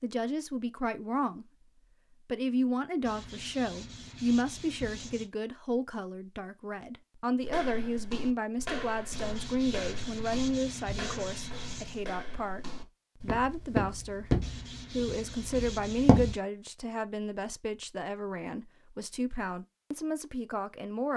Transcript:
the judges would be quite wrong. But if you want a dog for show, you must be sure to get a good whole-colored dark red. On the other, he was beaten by Mr. Gladstone's Greengage when running the deciding course at Haydock Park. Babbitt the Bowster, who is considered by many good judges to have been the best bitch that ever ran, was 2 pounds, handsome as a peacock and more